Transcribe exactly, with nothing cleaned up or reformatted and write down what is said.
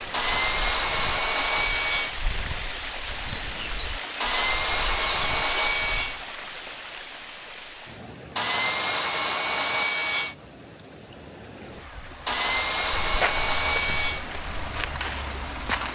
(no speech)